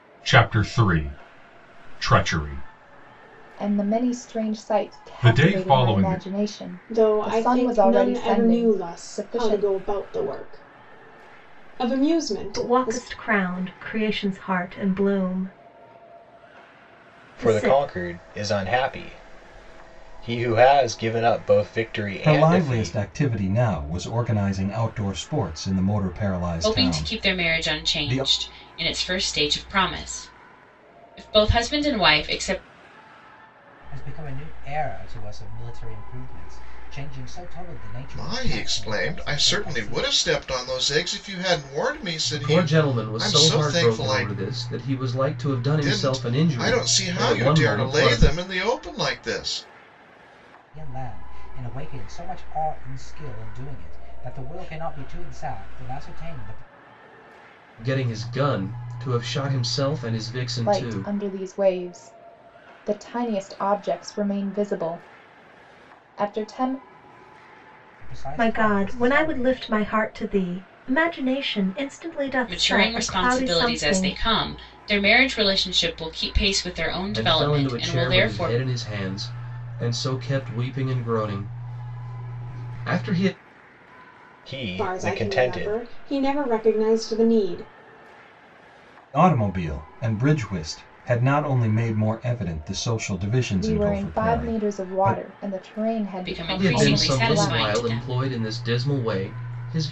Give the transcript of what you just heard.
Chapter 3 Treachery. And the many strange sights captivated my imagination. Though I think none ever knew thus how to go about the work. Of amusement walkest crowned creation's heart and bloom. For the conquered is unhappy. He who has given up both victory and defeat. Her liveliest activity now was organizing outdoor sports in the motor-paralyzed town. Hoping to keep their marriage unchanged in its first stage of promise. If both husband and wife accept... has become a new era to us of military improvements, changing so totally the nature of... My, he exclaimed, I certainly would have stepped on those eggs if you hadn't warned me, said he. The poor gentleman was so heartbroken over this that he was like to have done himself an injury. I don't see how you dare to lay them in the open like this. Young man, in awakening so much art and skill in doing it, that the will cannot be too exact in ascertaining the... Getting his gun, to have shot himself and his vixen too. Under these waves, the tiniest objects remain visible. After 10... My God, when I would lift my heart to thee, imagination instantly doth maturing responsibilities as they come, their marriage relationship will keep pace with their own development and will therefore... With his head in his hands, and so kept weeping and groaning. After he had... He, the contented, he never recognized the need. Automobile and bridge whist had not only made more evident the social divisions in Gopher Prairie. We were in 5 meters of water, and the terrain had become increasingly satisfying. He had been some little while employed in this dismal way,